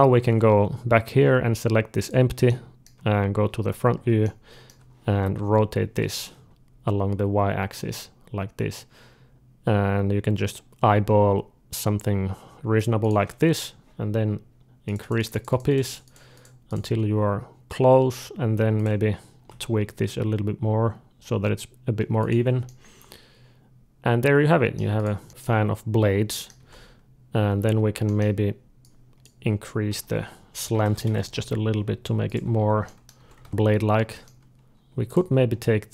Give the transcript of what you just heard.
Now we can go back here and select this empty and go to the front view and rotate this along the y-axis like this. And you can just eyeball something reasonable like this and then increase the copies until you are close, and then maybe tweak this a little bit more so that it's a bit more even. And there you have it. You have a fan of blades, and then we can maybe increase the slantiness just a little bit to make it more blade-like. We could maybe take